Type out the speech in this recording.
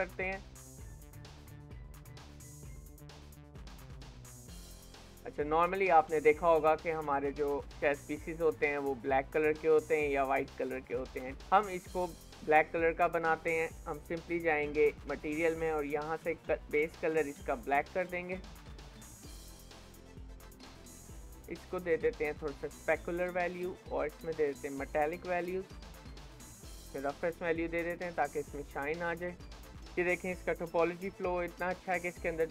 सकते हैं। अच्छा, नॉर्मली आपने देखा होगा कि हमारे जो चेस पीसेस होते हैं वो ब्लैक कलर के होते हैं या वाइट कलर के होते हैं। हम इसको ब्लैक कलर का बनाते हैं। हम सिंपली जाएंगे मटेरियल में और यहाँ से बेस कलर इसका ब्लैक कर देंगे। इसको दे देते हैं थोड़ा सा स्पेकुलर वैल्यू और इसमें दे देते हैं मेटालिक वैल्यूज, रफनेस वैल्यू दे देते हैं ताकि इसमें शाइन आ जाए। ये देखें इसका टोपोलॉजी फ्लो इतना अच्छा है कि इसके अंदर